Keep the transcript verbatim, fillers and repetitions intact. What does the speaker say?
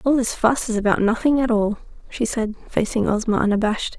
"All this fuss is about nothing at all," she said, facing Ozma unabashed.